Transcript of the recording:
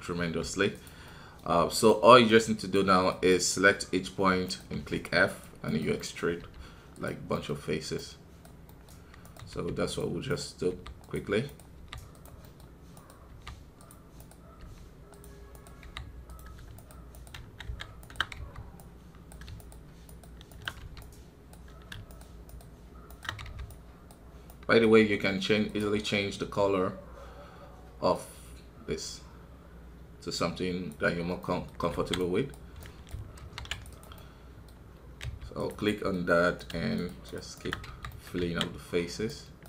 tremendously. So all you just need to do now is select each point and click F, and you extrude like a bunch of faces. So that's what we'll just do quickly. By the way, you can easily change the color of this to something that you're more comfortable with. So I'll click on that and just keep filling up the faces